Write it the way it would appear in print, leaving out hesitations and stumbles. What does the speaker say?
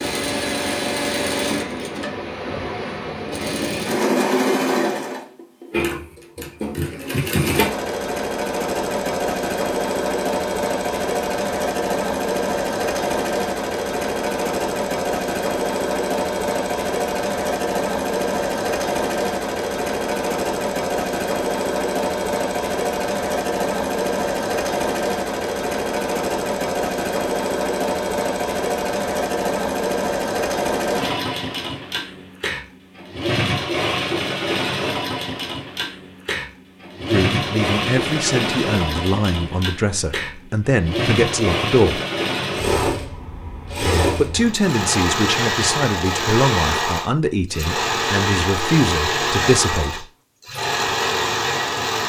Leaving every cent he owned lying on the dresser, and then forget to lock the door. But two tendencies which help decidedly to prolong life are under-eating and his refusal to dissipate.